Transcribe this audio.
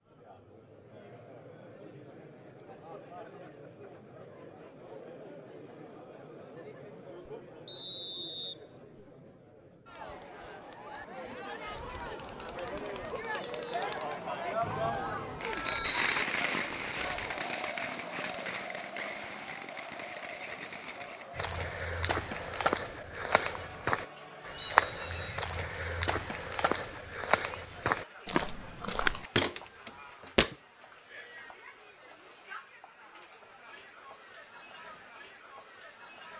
(no speech)